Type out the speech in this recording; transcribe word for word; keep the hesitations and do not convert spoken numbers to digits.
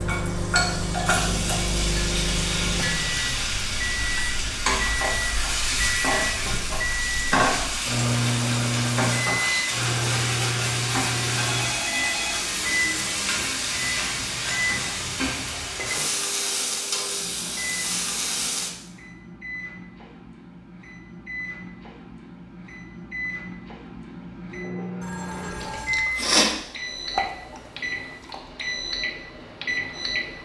(no speech)